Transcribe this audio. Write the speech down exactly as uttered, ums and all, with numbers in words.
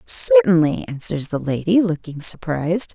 "Certainly," answers the lady, looking surprised.